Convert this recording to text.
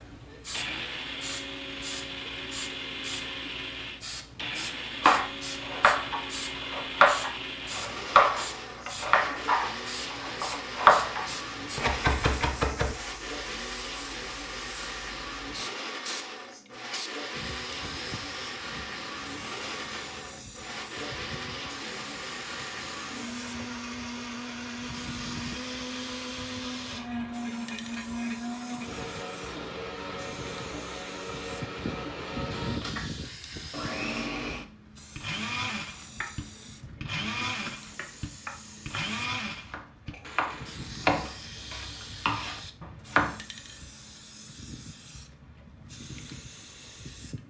(no speech)